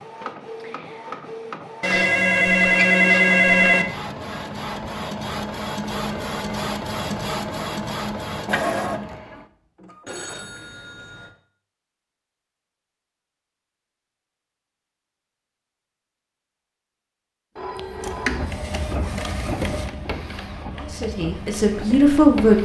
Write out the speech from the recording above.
City is a beautiful wood